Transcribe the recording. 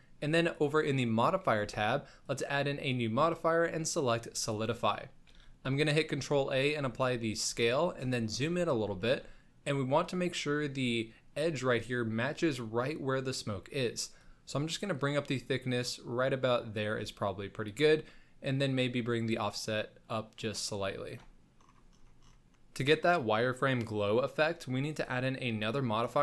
And then over in the modifier tab, let's add in a new modifier and select solidify. I'm going to hit Control A and apply the scale and then zoom in a little bit. And we want to make sure the edge right here matches right where the smoke is. So I'm just going to bring up the thickness right about there is probably pretty good. And then maybe bring the offset up just slightly. To get that wireframe glow effect, we need to add in another modifier